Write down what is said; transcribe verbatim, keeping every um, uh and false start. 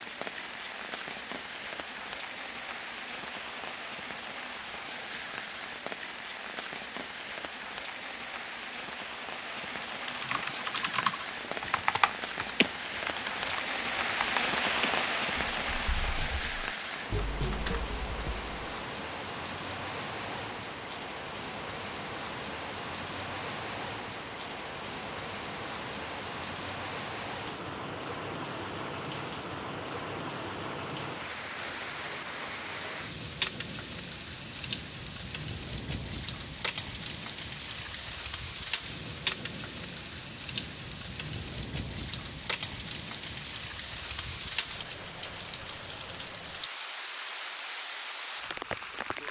(no speech)